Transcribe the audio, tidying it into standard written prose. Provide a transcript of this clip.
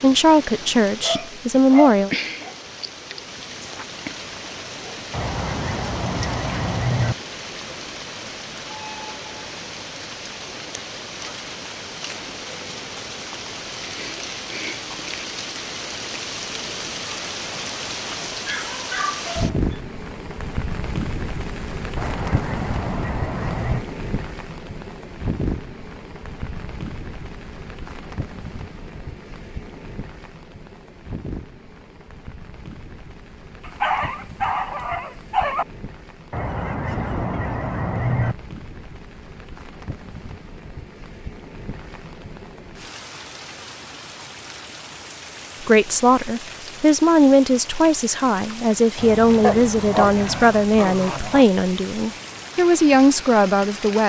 In Charlcote Church is a memorial. Great Slaughter, his monument is twice as high as if he had only visited on his brother man a plain undoing. There was a young scrub out of the west